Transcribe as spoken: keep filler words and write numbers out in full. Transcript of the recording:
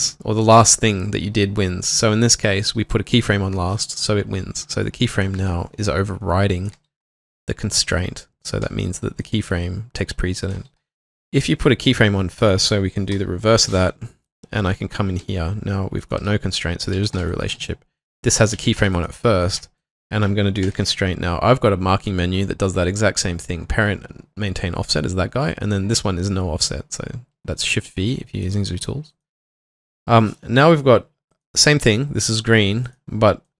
or the last thing that you did wins. So in this case, we put a keyframe on last, so it wins. So the keyframe now is overriding the constraint. So that means that the keyframe takes precedent. If you put a keyframe on first, so we can do the reverse of that, and I can come in here. Now we've got no constraint, so there is no relationship. This has a keyframe on it first, and I'm going to do the constraint now. I've got a marking menu that does that exact same thing. Parent maintain offset is that guy, and then this one is no offset. So that's Shift V if you're using ZooTools. Um, now we've got the same thing. This is green, but